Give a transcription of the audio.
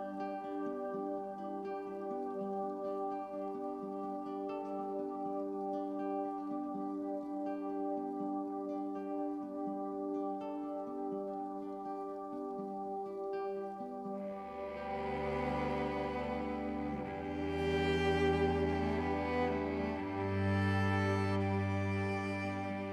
(no speech)